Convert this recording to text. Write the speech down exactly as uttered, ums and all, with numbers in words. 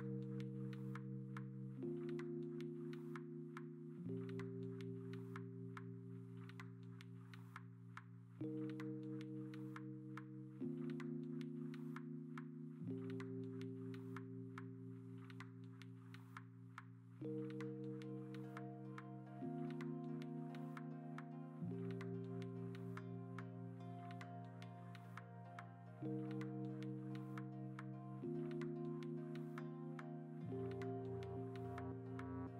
(no speech)